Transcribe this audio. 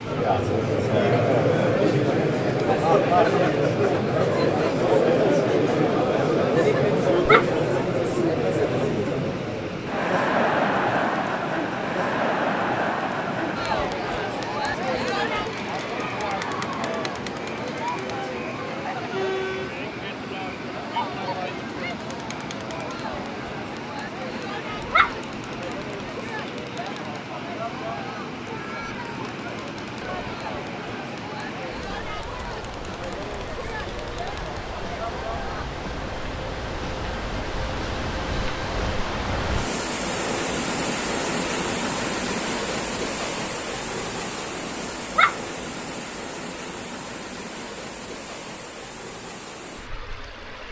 (no speech)